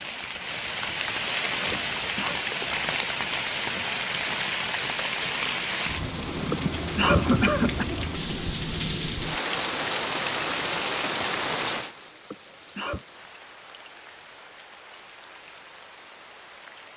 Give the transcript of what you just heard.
(no speech)